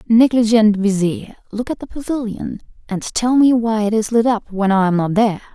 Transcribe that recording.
Negligent vizier, look at the pavilion, and tell me why it is lit up when I am not there.